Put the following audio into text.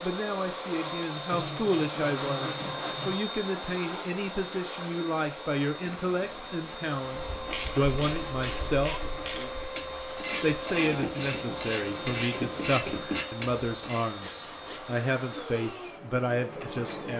But now I see again how foolish I was, for you can attain any position you like by your intellect and talent. Do I want it myself? They say it is necessary for me to suffer in mother's arms. I haven't faith, but I have just